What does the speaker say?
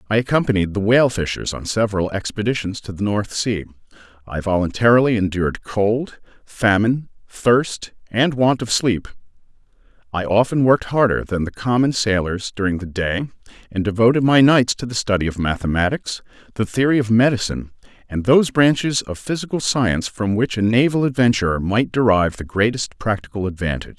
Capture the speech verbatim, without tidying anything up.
I accompanied the whale fishers on several expeditions to the North Sea. I voluntarily endured cold, famine, thirst, and want of sleep. I often worked harder than the common sailors during the day and devoted my nights to the study of mathematics, the theory of medicine, and those branches of physical science from which a naval adventurer might derive the greatest practical advantage.